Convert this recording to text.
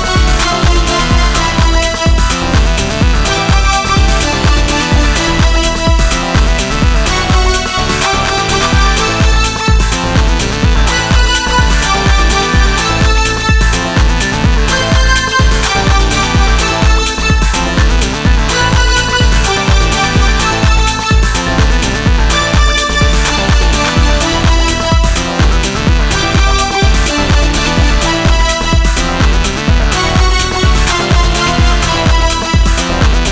(no speech)